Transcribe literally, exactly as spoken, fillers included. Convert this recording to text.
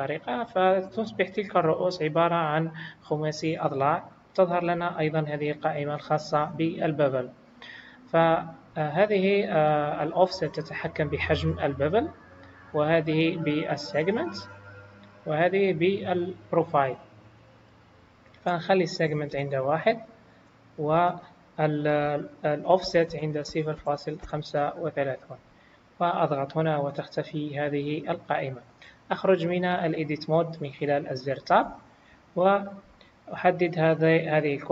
طريقة. فتصبح تلك الرؤوس عبارة عن خماسي أضلاع. تظهر لنا أيضا هذه القائمة الخاصة بالببل. فهذه الأوفست تتحكم بحجم الببل، وهذه بالسيجمنت، وهذه بالبروفايل. فنخلي السيجمنت عند واحد والأوفست عند صفر فاصل خمسة وثلاثين، وأضغط هنا وتختفي هذه القائمة. أخرج من الإيديت مود من خلال الزر تاب وأحدد هذه هذه